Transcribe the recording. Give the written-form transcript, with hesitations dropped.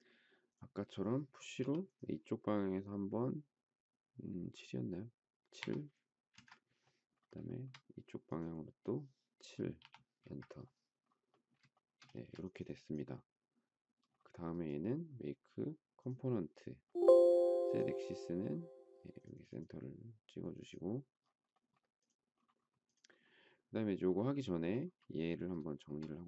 아까처럼 푸시로 이쪽 방향에서 한번 7이었나요? 7. 그 다음에 이쪽 방향으로 또 7. 엔터. 네, 이렇게 됐습니다. 그 다음에 얘는 메이크 컴포넌트 셋 엑시스는 여기 센터를 찍어주시고, 그 다음에 이제 요거 하기 전에 얘를 한번 정리를 하고